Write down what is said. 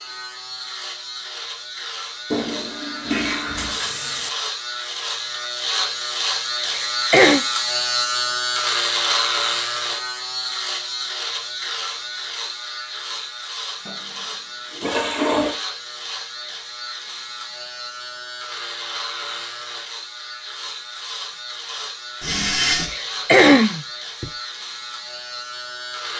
(no speech)